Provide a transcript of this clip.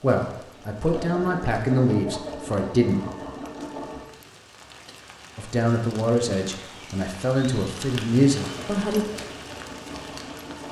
Well, I put down my pack in the leaves, for I didn't. Down at the water's edge, and I fell into a fit of musing. Oh, honey,